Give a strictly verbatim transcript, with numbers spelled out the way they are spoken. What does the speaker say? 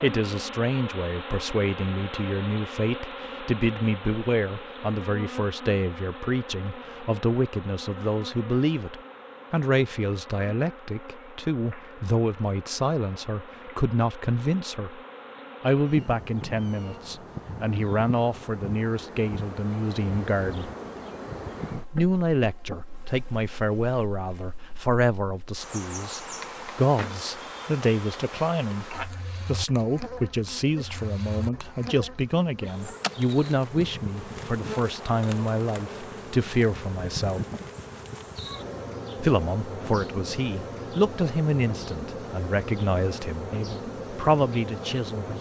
It is a strange way of persuading me to your new faith, to bid me beware, on the very first day of your preaching, of the wickedness of those who believe it." And Raphael's dialectic, too, though it might silence her, could not convince her. "I will be back in ten minutes," and he ran off for the nearest gate of the Museum garden. "Noon I lecture, take my farewell rather, for ever, of the schools. Gods! the day was declining. The snow, which had ceased for a moment, had just begun again. You would not wish me, for the first time in my life, to fear for myself." Philammon, for it was he, looked at him an instant, and recognized him. Probably the chisel